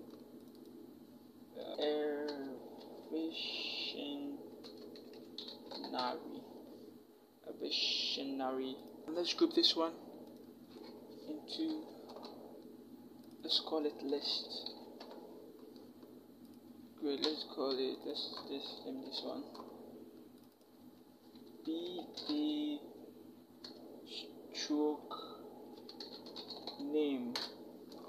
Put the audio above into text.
Avicenary. Let's group this one into, let's call it list. Great, let's name this one BA stroke name.